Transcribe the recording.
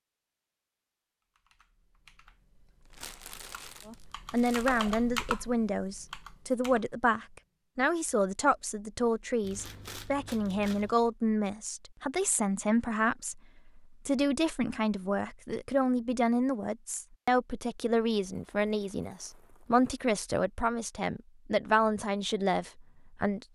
And then around under its windows, to the wood at the back. Now he saw the tops of the tall trees, beckoning him in a golden mist. Had they sent him, perhaps, to do a different kind of work that could only be done in the woods? No particular reason for uneasiness. Monte Cristo had promised him that Valentine should live, and